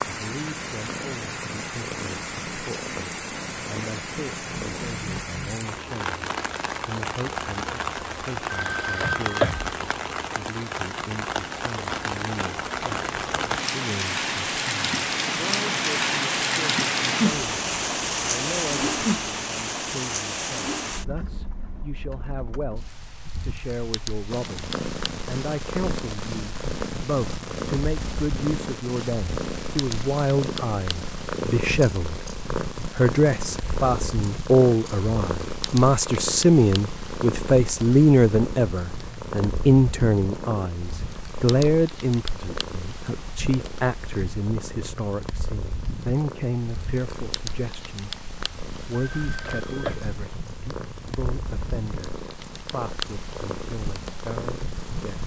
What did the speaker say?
believed them all to be influenced thoughtfully, and their thoughts unfolding a long chain from the hopes and expectations they cherished would lead them into some lineage of singing and song. Wild was the exquisite enjoyment, for no other people than the king himself. Thus you shall have wealth to share with your robins, and I counsel you both to make good use of your day. She was wild-eyed, dishevelled, her dress fastened all awry. Master Simeon, with face leaner than ever, and in-turning eyes, glared impotently at the chief actors in this historic scene. Then came the fearful suggestion, were these kettles ever heated? Full offenders, fast with employ, burned to death.